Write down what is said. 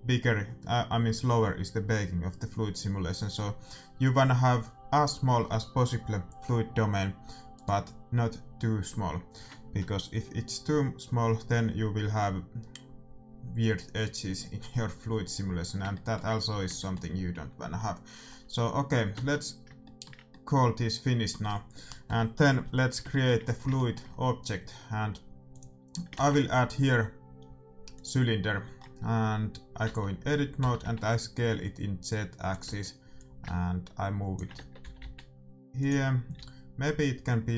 slower is the baking of the fluid simulation. So you wanna have as small as possible fluid domain, but not too small, because if it's too small, then you will have weird edges in your fluid simulation, and that also is something you don't wanna have. So okay, let's call this finished now, and then let's create the fluid object, and I will add here cylinder, and I go in edit mode and I scale it in Z-axis and I move it here. Maybe it can be